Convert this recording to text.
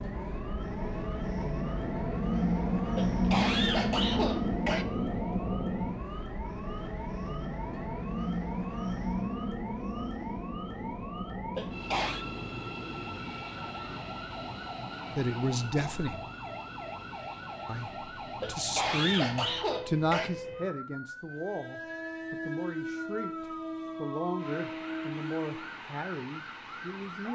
that it was deafening. To scream, to knock his head against the wall. But the more he shrieked, the longer and the more harried he was